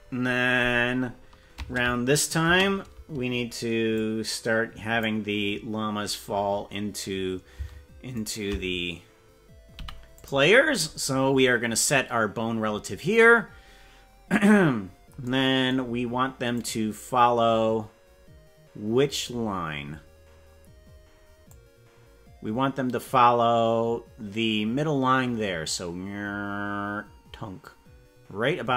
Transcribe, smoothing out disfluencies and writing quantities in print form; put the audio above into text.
And then around this time, we need to start having the llamas fall into the players. So we are going to set our bone relative here. And then we want them to follow which line? We want them to follow the middle line there. So tunk. Right about